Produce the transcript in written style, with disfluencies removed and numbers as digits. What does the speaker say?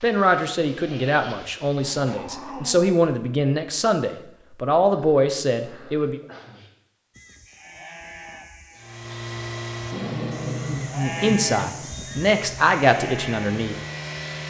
Then Roger said he couldn't get out much, only Sundays, and so he wanted to begin next Sunday. But all the boys said it would be inside. Next, I got to itching underneath.